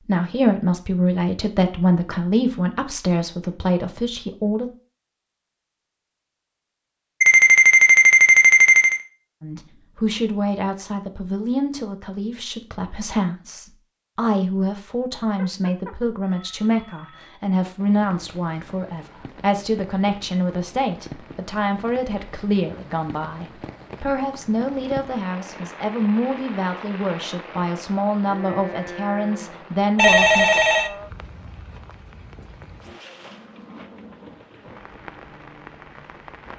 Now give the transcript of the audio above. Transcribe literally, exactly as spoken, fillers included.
Now here it must be related that when the Caliph went upstairs with a plate of fish, he ordered who should wait outside the pavilion till the Caliph should clap his hands. I, who have four times made the pilgrimage to Mecca, and have renounced wine for ever. As to the connection with the state, the time for it had clearly gone by. Perhaps no leader of the house was ever more devoutly worshipped by a small number of adherents than was Mister